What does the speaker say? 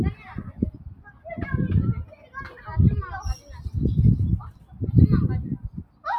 (no speech)